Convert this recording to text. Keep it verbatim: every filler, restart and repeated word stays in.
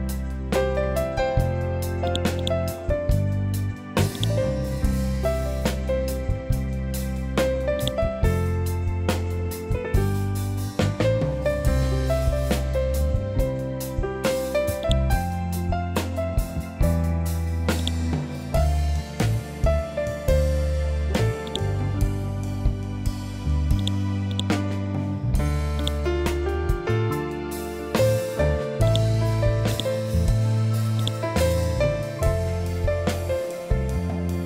(no speech)